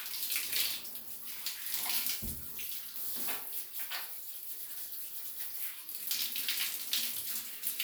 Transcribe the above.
(no speech)